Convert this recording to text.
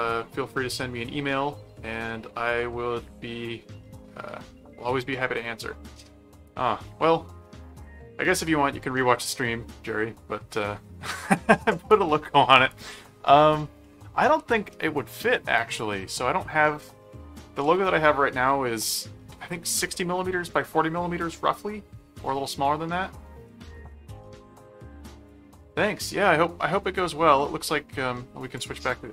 feel free to send me an email, and I will always be happy to answer. Well, I guess if you want, you can rewatch the stream, Jerry, but put a logo on it. I don't think it would fit, actually, so I don't have... The logo that I have right now is, I think, 60 millimeters by 40 millimeters, roughly, or a little smaller than that. Thanks. Yeah, I hope it goes well. It looks like we can switch back to